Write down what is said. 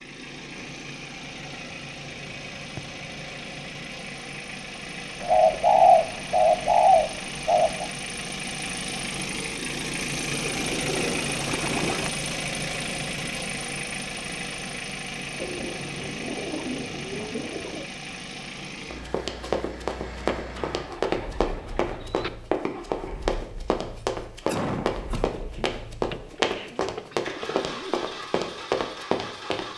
(no speech)